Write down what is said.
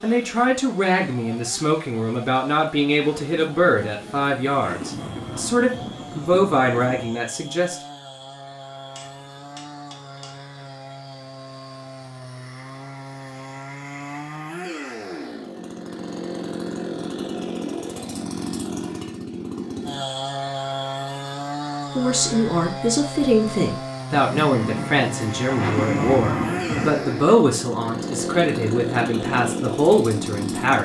and they tried to rag me in the smoking room about not being able to hit a bird at 5 yards. Sort of bovine ragging that suggests... Force in art is a fitting thing. Without knowing that France and Germany were at war. But the Bow Whistle Aunt is credited with having passed the whole winter in Paris.